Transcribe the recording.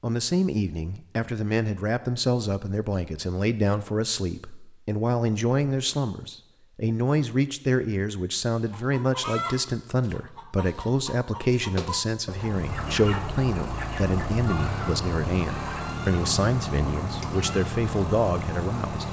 On the same evening, after the men had wrapped themselves up in their blankets and laid down for a sleep, and while enjoying their slumbers, a noise reached their ears which sounded very much like distant thunder, but a close application of the sense of hearing showed plainly that an enemy was near at hand, from the signs of Indians which their faithful dog had aroused.